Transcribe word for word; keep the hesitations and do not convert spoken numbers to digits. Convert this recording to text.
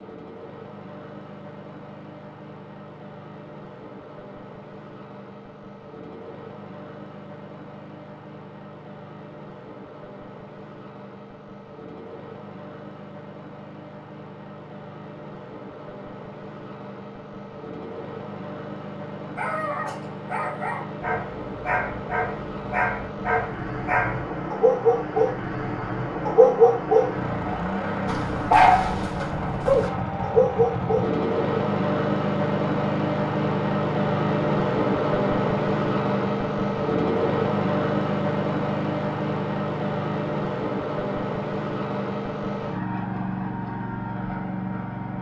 (no speech)